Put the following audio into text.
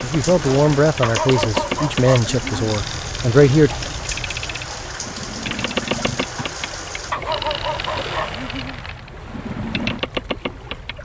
We felt the warm breath on our faces. Each man checked his oar. And right here...